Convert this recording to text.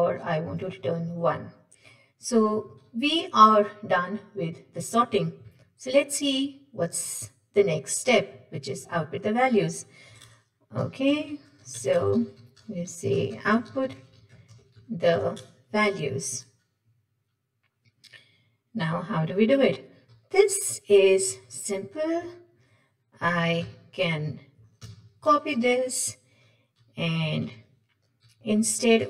or I want to return 1. So we are done with the sorting. So let's see what's the next step, which is output the values. Okay, so we say output the values. Now how do we do it? This is simple. I can copy this, and instead